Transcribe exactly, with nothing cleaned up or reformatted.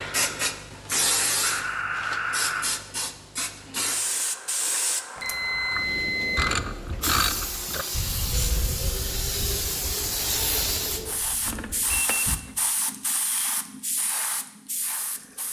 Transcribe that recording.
(no speech)